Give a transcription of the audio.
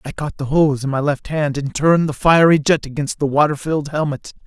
I caught the hose in my left hand and turned the fiery jet against the water-filled helmet.